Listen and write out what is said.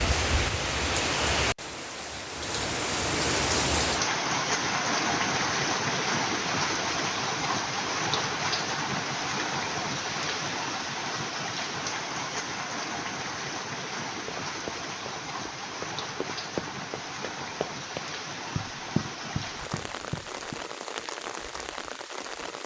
(no speech)